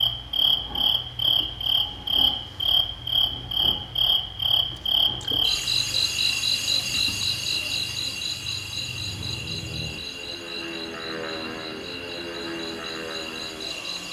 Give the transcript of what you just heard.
(no speech)